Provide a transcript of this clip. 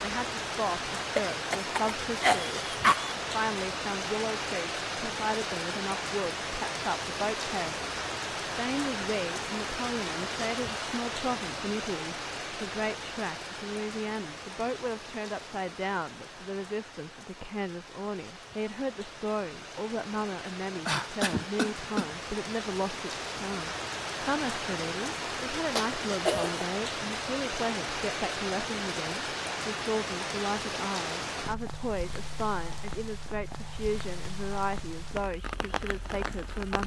I had to stop to search for subterfuge. Finally found willow trees provided them with enough wood to patch up the boat's head. Spain was weak, and Napoleon invaded a small province in Italy, the Great Tract of Louisiana. The boat would have turned upside down but for the resistance of the canvas awning. They had heard the story, all that Mama and Mammy could tell many times, but it never lost its charm. "Come," said Edie. "We've had a nice little holiday, and it's really pleasant to get back to lessons again." The children's delighted eyes, other toys assigned, and in as great profusion and variety as those she considered sacred to a mother.